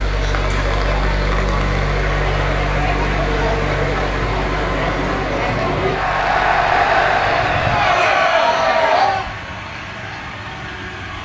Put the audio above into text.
(no speech)